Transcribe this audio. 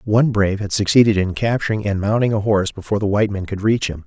One brave had succeeded in capturing and mounting a horse before the white men could reach him.